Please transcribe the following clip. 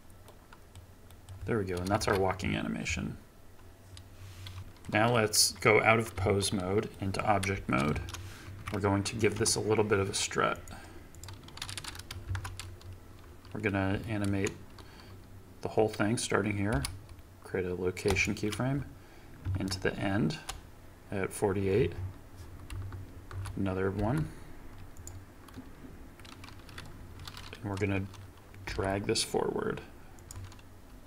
There we go, and that's our walking animation. Now let's go out of pose mode into object mode. We're going to give this a little bit of a strut. We're going to animate the whole thing starting here, create a location keyframe, into the end at 48, another one, and we're going to drag this forward.